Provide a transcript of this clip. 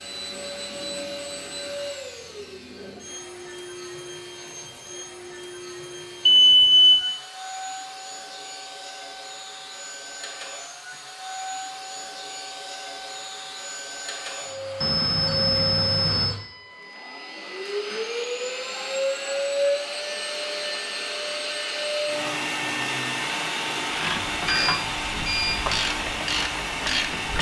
(no speech)